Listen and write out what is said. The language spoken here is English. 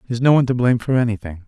There's no one to blame for anything.